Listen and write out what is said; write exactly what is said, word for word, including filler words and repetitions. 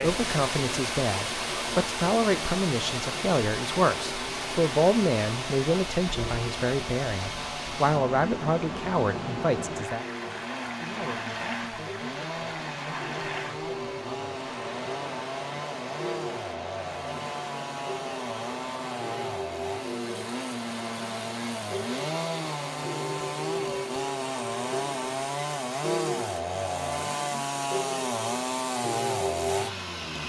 Overconfidence is bad, but to tolerate premonitions of failure is worse, for a bold man may win attention by his very bearing, while a rabbit-hearted coward invites disaster.